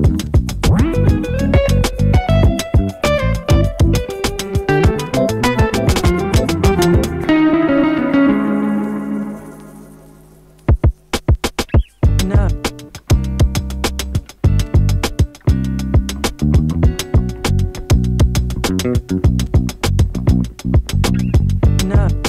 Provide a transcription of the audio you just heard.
(no speech)